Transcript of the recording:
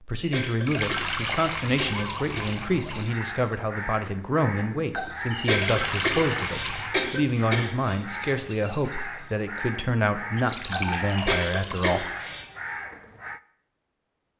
Proceeding to remove it, his consternation was greatly increased when he discovered how the body had grown in weight since he had thus disposed of it, leaving on his mind scarcely a hope that it could turn out not to be a vampire after all.